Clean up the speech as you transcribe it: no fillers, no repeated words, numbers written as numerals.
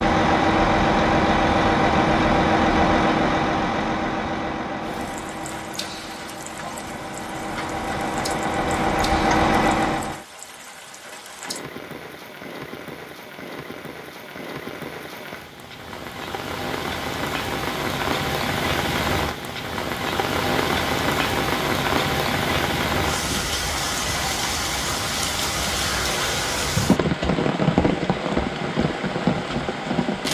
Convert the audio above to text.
(no speech)